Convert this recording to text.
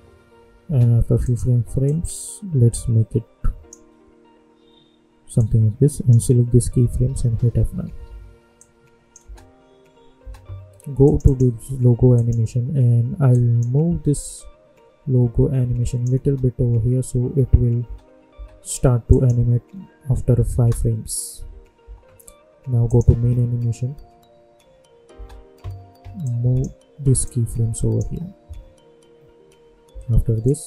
and after a few frames, let's make it something like this, and select these keyframes and hit F9. Go to this logo animation, and I'll move this logo animation little bit over here, so it will start to animate after 5 frames. Now go to main animation, move these keyframes over here. After this,